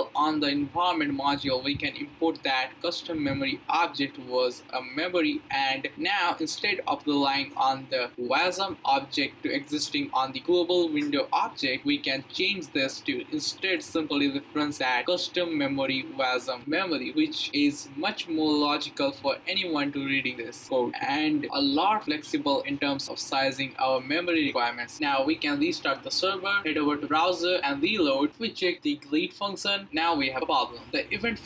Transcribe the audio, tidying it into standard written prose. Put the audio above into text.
On the environment module, we can import that custom memory object was a memory, and now instead of relying on the WASM object to existing on the global window object, we can change this to instead simply reference that custom memory WASM memory, which is much more logical for anyone to reading this code and a lot flexible in terms of sizing our memory requirements. Now we can restart the server, head over to browser and reload. If we check the greet function, now we have a problem. The event